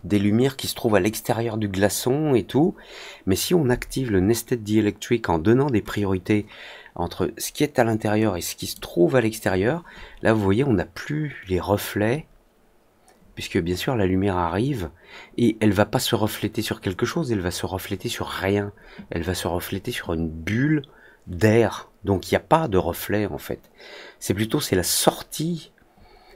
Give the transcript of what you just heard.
des lumières qui se trouvent à l'extérieur du glaçon et tout. Mais si on active le Nested Dielectric en donnant des priorités entre ce qui est à l'intérieur et ce qui se trouve à l'extérieur, là vous voyez on n'a plus les reflets, puisque bien sûr la lumière arrive et elle va pas se refléter sur quelque chose, elle va se refléter sur rien, elle va se refléter sur une bulle d'air, donc il n'y a pas de reflet en fait. C'est plutôt la sortie